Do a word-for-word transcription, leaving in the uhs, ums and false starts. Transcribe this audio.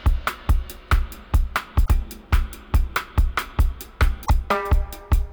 (no speech)